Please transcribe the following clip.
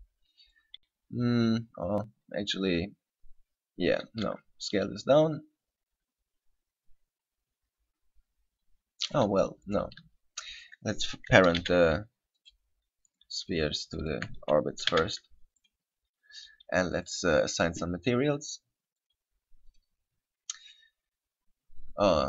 Actually, yeah, no, scale this down. Oh well, no. Let's parent the spheres to the orbits first, and let's assign some materials.